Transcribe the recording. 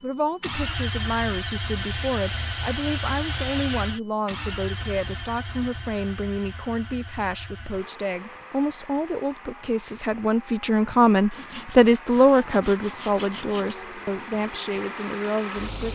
But of all the picture's admirers who stood before it, I believe I was the only one who longed for Boadicea to stalk from her frame, bringing me corned beef hash with poached egg. Almost all the old bookcases had one feature in common, that is, the lower cupboard with solid doors, the lampshades and irrelevant brick